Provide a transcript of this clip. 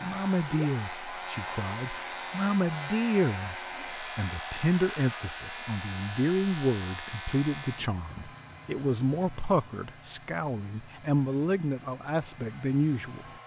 "Mamma dear," she cried, "Mamma dear!" and the tender emphasis on the endearing word completed the charm. It was more puckered, scowling, and malignant of aspect than usual.